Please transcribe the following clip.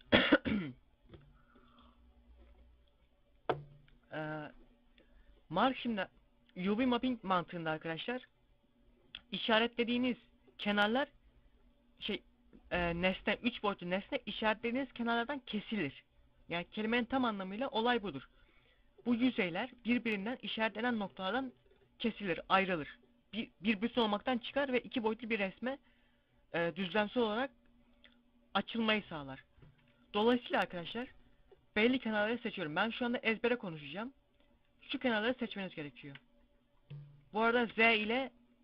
Marksim'de UV mapping mantığında arkadaşlar işaretlediğiniz kenarlar nesne, 3 boyutlu nesne işaretlediğiniz kenarlardan kesilir. Yani kelimenin tam anlamıyla olay budur. Bu yüzeyler birbirinden işaretlenen noktalardan kesilir, ayrılır. Bir bütün olmaktan çıkar ve 2 boyutlu bir resme düzlemsel olarak açılmayı sağlar. Dolayısıyla arkadaşlar belli kenarları seçiyorum. Ben şu anda ezbere konuşacağım. Şu kenarları seçmeniz gerekiyor. Bu arada Z ile